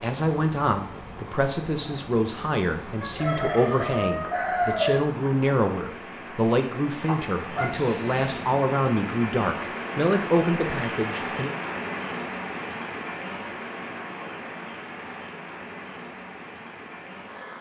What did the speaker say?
As I went on, the precipices rose higher and seemed to overhang. The channel grew narrower. The light grew fainter until at last all around me grew dark. Melik opened the package and